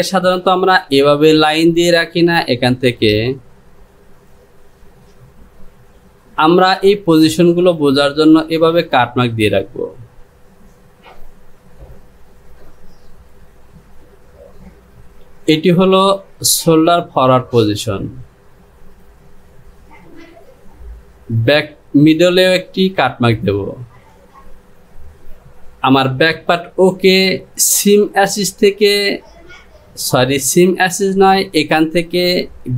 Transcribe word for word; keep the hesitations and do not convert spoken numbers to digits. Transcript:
সাধারণত আমরা এভাবে লাইন দিয়ে রাখি না, এখান থেকে আমরা এই পজিশনগুলো বোঝার জন্য এভাবে কাট মার্ক দিয়ে রাখবো। এটি হলো শোল্ডার ফরওয়ার্ড পজিশন। ব্যাক মিডলেও একটি কাট মার্ক দেব। আমার ব্যাক পার্ট ওকে, সিম অ্যাসিস থেকে সরি সিম অ্যাসিস নয় এখান থেকে